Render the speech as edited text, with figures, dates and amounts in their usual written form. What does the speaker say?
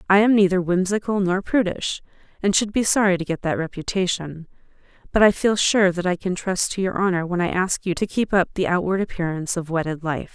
I am neither whimsical nor prudish, and should be sorry to get that reputation. But I feel sure that I can trust to your honor when I ask you to keep up the outward appearance of wedded life.